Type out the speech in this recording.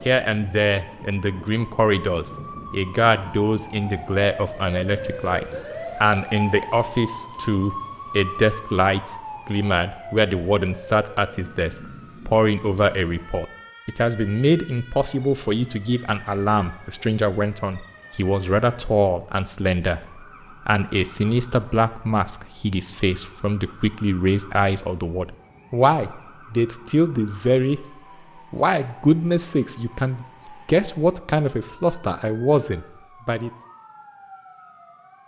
Here and there in the grim corridors, a guard dozed in the glare of an electric light, and in the office too, a desk light glimmered where the warden sat at his desk, poring over a report. "It has been made impossible for you to give an alarm," the stranger went on. He was rather tall and slender, and a sinister black mask hid his face from the quickly raised eyes of the warden. "Why, they'd steal the very... Why, goodness sakes, you can guess what kind of a fluster I was in by the